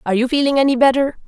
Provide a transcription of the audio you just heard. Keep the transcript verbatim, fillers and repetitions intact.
Are you feeling any better?